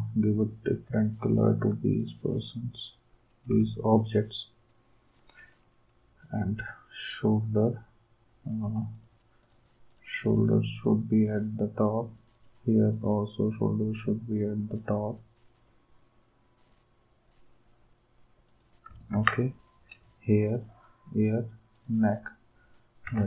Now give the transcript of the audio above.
give a different color to these objects, and shoulders should be at the top. Here also shoulders should be at the top. Okay, here, ear, neck.